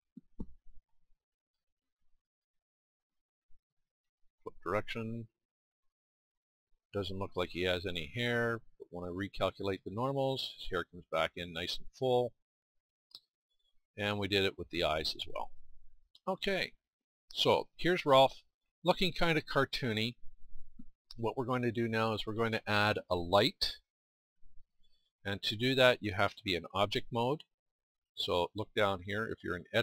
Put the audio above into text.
Flip direction. Doesn't look like he has any hair, but when I recalculate the normals, his hair comes back in nice and full. And we did it with the eyes as well. Okay, so here's Rolf, looking kind of cartoony. What we're going to do now is we're going to add a light. And to do that, you have to be in object mode. So look down here. If you're in